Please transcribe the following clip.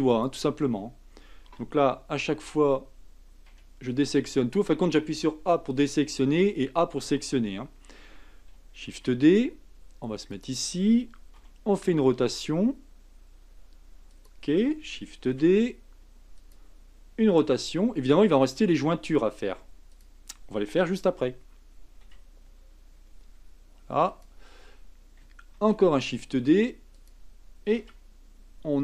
doigt, hein, tout simplement. Donc là, à chaque fois, je désectionne tout. En fin de compte, j'appuie sur A pour désectionner et A pour sectionner. Hein. Shift D, on va se mettre ici. On fait une rotation. OK, Shift D. Une rotation. Évidemment, il va en rester les jointures à faire. On va les faire juste après. Voilà. Encore un Shift D. Et